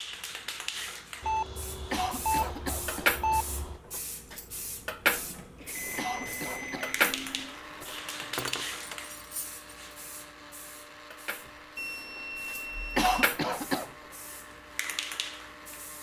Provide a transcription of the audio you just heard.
(no speech)